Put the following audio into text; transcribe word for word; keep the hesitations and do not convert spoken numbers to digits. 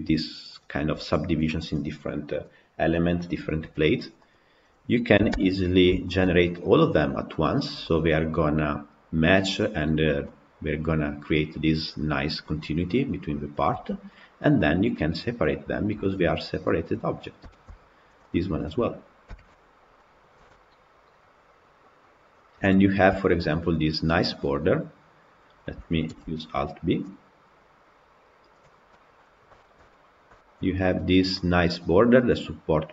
this kind of subdivisions in different uh, elements, different plates, you can easily generate all of them at once. So we are gonna match and uh, we're gonna create this nice continuity between the part, and then you can separate them because we are separated object. This one as well. And you have, for example, this nice border. Let me use Alt B. You have this nice border that support